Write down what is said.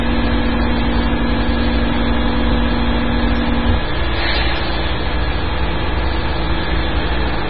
(no speech)